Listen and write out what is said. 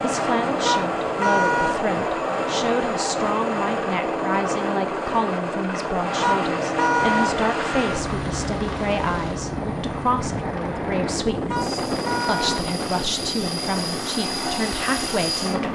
His flannel shirt, low at the throat, showed his strong white neck rising like a column from his broad shoulders, and his dark face with the steady gray eyes looked across at her with grave sweetness. The flush that had rushed to and from her cheek turned halfway to look